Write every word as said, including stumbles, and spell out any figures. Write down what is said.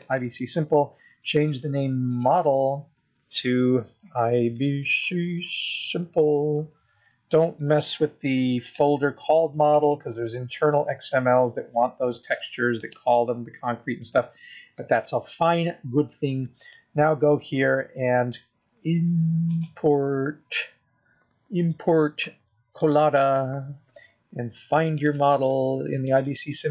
I B C Simple, change the name model to I B C Simple. Don't mess with the folder called model because there's internal X M Ls that want those textures that call them the concrete and stuff, but that's a fine, good thing. Now go here and import, import Collada and find your model in the I B C Simple.